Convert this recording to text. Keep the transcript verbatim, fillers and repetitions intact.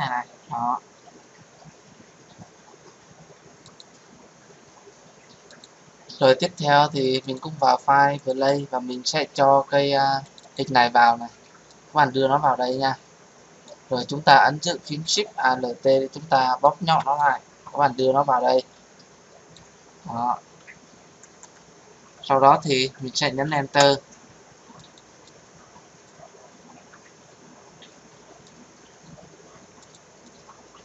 này đó. Rồi tiếp theo thì mình cũng vào file play và mình sẽ cho cây uh, kịch này vào này. Các bạn đưa nó vào đây nha. Rồi chúng ta ấn giữ phím Shift Alt để chúng ta bóp nhọn nó lại. Các bạn đưa nó vào đây. Đó. Sau đó thì mình sẽ nhấn Enter.